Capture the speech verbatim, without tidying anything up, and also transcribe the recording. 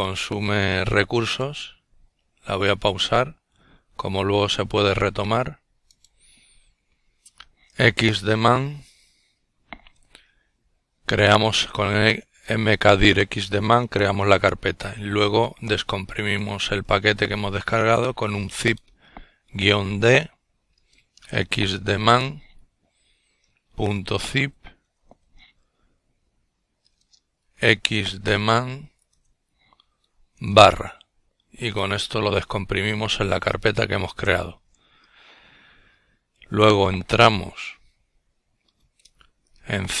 consume recursos. La voy a pausar, como luego se puede retomar. Xdemand. Creamos con el mkdir xdemand, creamos la carpeta y luego descomprimimos el paquete que hemos descargado con un zip-d xdemand.zip xdemand barra y con esto lo descomprimimos en la carpeta que hemos creado. Luego entramos en